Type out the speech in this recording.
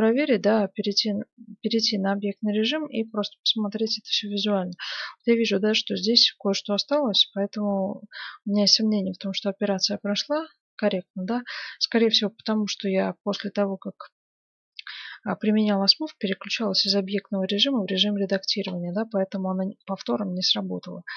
проверить, да, перейти на объектный режим и просто посмотреть это все визуально. Вот я вижу, да, что здесь кое-что осталось, поэтому у меня есть сомнение в том, что операция прошла корректно, да. Скорее всего, потому что я после того, как применяла Smooth, переключалась из объектного режима в режим редактирования, да, поэтому она повтором не сработала.